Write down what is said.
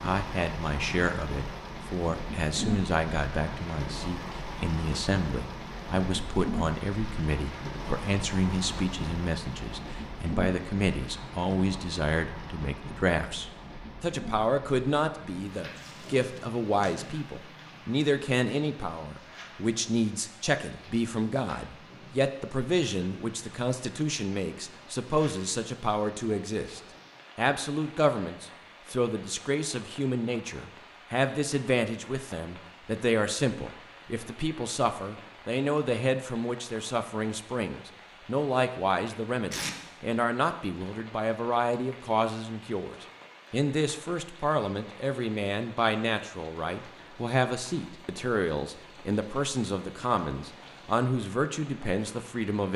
I had my share of it, for as soon as I got back to my seat in the assembly, I was put on every committee for answering his speeches and messages, and by the committees always desired to make the drafts. Such a power could not be the gift of a wise people. Neither can any power which needs checking be from God. Yet the provision which the Constitution makes supposes such a power to exist. Absolute governments, through the disgrace of human nature, have this advantage with them, that they are simple. If the people suffer, they know the head from which their suffering springs, know likewise the remedy, and are not bewildered by a variety of causes and cures. In this first Parliament, every man, by natural right, will have a seat, materials, in the persons of the Commons, on whose virtue depends the freedom of